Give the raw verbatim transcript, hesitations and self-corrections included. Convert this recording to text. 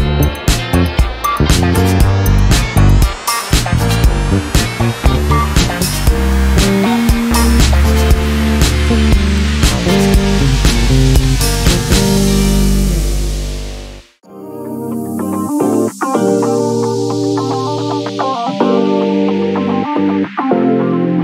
(no speech)